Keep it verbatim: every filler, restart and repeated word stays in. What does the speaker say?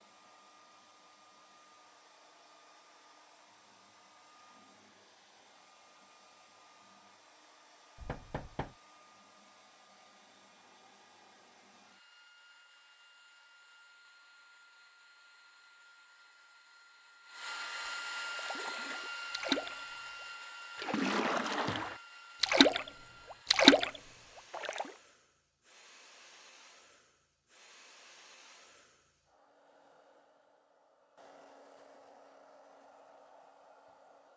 (no speech)